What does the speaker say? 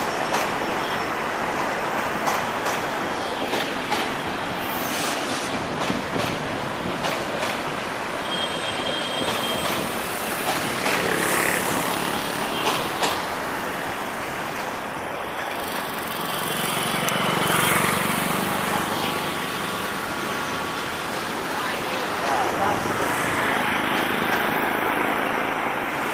(no speech)